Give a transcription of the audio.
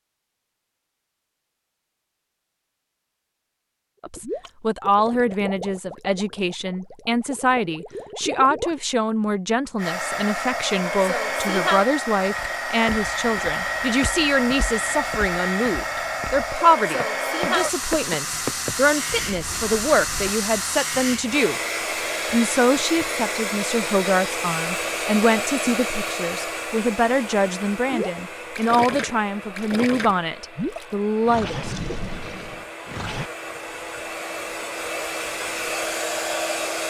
With all her advantages of education and society, she ought to have shown more gentleness and affection both to her brother's wife and his children. Did you see your nieces suffering unmoved? Their poverty, their disappointment, their unfitness for the work that you had set them to do. And so she accepted Mr. Hogarth's arm and went to see the pictures with a better judge than Brandon, in all the triumph of her new bonnet, the lightest.